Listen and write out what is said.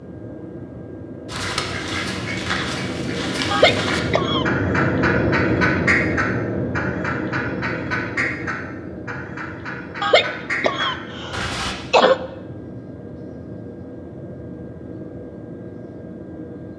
(no speech)